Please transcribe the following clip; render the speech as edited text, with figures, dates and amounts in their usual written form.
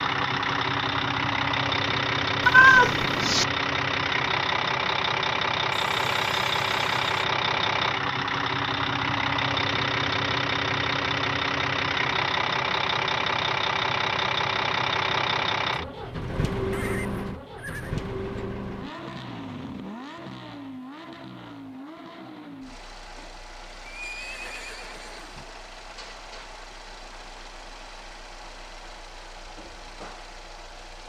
(no speech)